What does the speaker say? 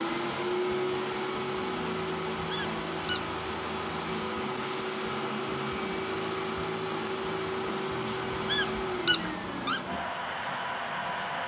(no speech)